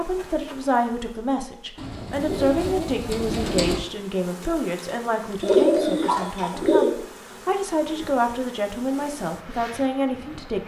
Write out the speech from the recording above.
happened that it was I who took the message, and observing that Digby was engaged in a game of billiards and likely to remain so for some time to come, I decided to go after the gentleman myself without saying anything to Digby.